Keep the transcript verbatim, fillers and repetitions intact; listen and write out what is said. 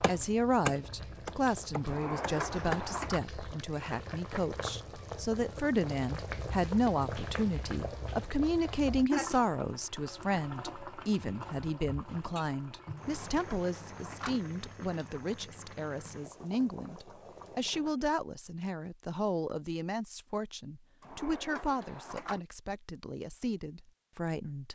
As he arrived, Glastonbury was just about to step into a hackney coach, so that Ferdinand had no opportunity of communicating his sorrows to his friend, even had he been inclined. Miss Temple is esteemed one of the richest heiresses in England, as she will doubtless inherit the whole of the immense fortune to which her father so unexpectedly acceded. Frightened